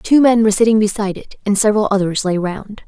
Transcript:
2 men were sitting beside it, and several others lay round.